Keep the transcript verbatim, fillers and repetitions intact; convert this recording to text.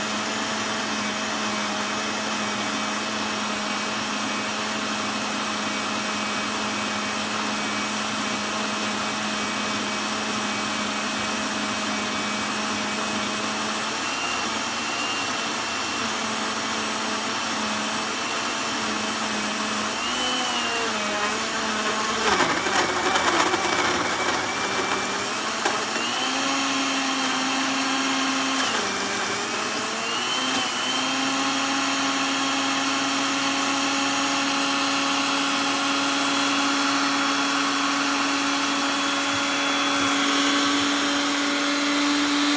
(no speech)